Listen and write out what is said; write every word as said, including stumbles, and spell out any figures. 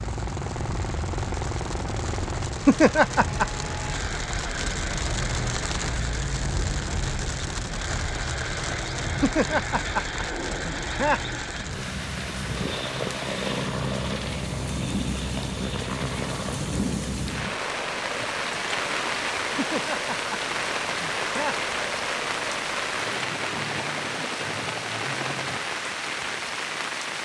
(no speech)